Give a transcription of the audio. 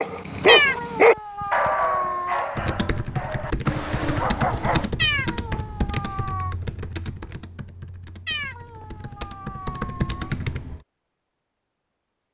(no speech)